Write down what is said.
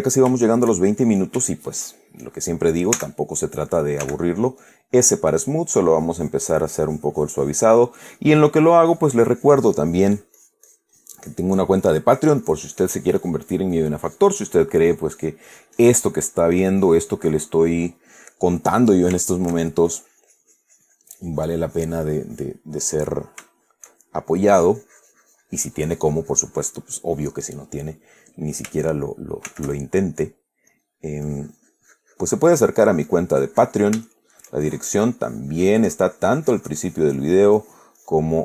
Casi vamos llegando a los 20 minutos y pues lo que siempre digo, tampoco se trata de aburrirlo. Para Smooth solo vamos a empezar a hacer un poco el suavizado. Y en lo que lo hago, pues les recuerdo también que tengo una cuenta de Patreon por si usted se quiere convertir en mi benefactor. Si usted cree pues que esto que está viendo, esto que le estoy contando yo en estos momentos, vale la pena de ser apoyado. Y si tiene cómo, por supuesto, pues obvio que si no tiene, ni siquiera lo intente. Pues se puede acercar a mi cuenta de Patreon. La dirección también está tanto al principio del video como